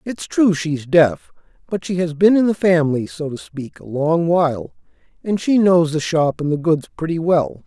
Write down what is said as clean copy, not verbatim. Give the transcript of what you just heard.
It's true she's deaf, but she has been in the family, so to speak, a long while, and she knows the shop and the goods pretty well.